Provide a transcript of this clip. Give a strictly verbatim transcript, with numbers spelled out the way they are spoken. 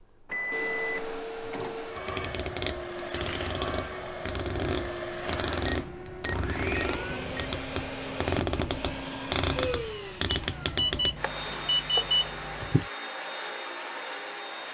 (no speech)